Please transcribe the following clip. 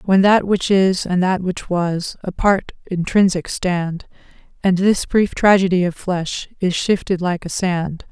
when that which is and that which was, apart, intrinsic stand, and this brief tragedy of flesh is shifted like a sand,